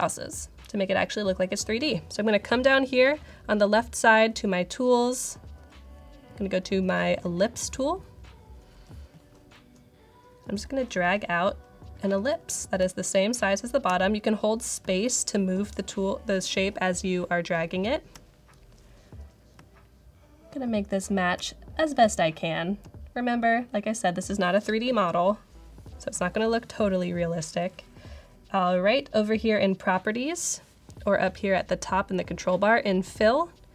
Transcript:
else's to make it actually look like it's 3D. So I'm gonna come down here on the left side to my tools. I'm gonna go to my ellipse tool. I'm just gonna drag out an ellipse that is the same size as the bottom. You can hold space to move the shape as you are dragging it. I'm gonna make this match as best I can. Remember, like I said, this is not a 3D model, so it's not gonna look totally realistic. All right, over here in Properties, or up here at the top in the control bar in Fill,